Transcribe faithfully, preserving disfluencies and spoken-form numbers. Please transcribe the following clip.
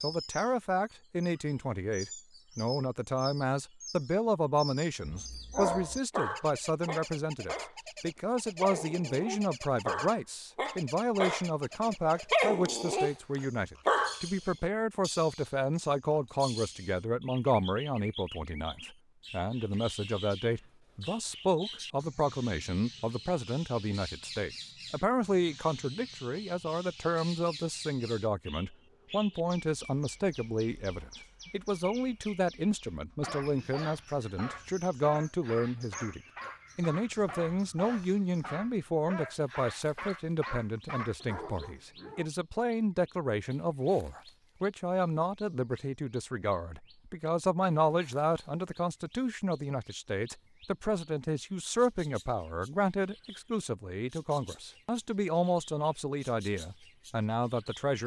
till the Tariff Act in eighteen twenty-eight, known at the time as the Bill of Abominations, was resisted by Southern representatives because it was the invasion of private rights, in violation of the compact by which the states were united. To be prepared for self-defense, I called Congress together at Montgomery on April twenty-ninth, and in the message of that date, thus spoke of the proclamation of the President of the United States. Apparently contradictory as are the terms of this singular document, one point is unmistakably evident. It was only to that instrument Mister Lincoln, as President, should have gone to learn his duty. In the nature of things, no union can be formed except by separate, independent, and distinct parties. It is a plain declaration of war, which I am not at liberty to disregard, because of my knowledge that, under the Constitution of the United States, the President is usurping a power granted exclusively to Congress. As to be almost an obsolete idea, and now that the Treasury